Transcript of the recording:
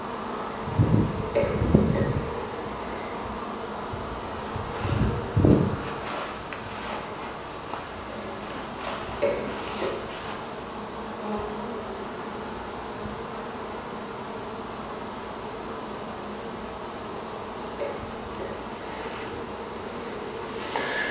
(no speech)